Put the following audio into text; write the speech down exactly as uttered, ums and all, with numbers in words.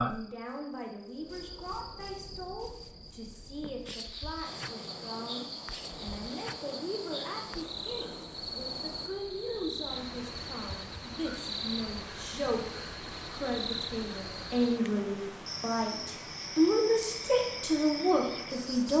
Walking down by the weaver's croft, I stole to see if the flax was strong, and I met the weaver at his gate with the good news on his tongue. "This is no joke," cried the tailor angrily. "Bite, and we must stick to the work if we don't